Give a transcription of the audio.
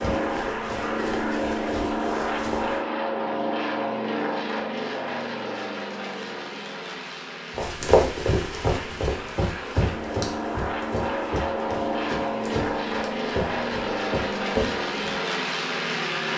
(no speech)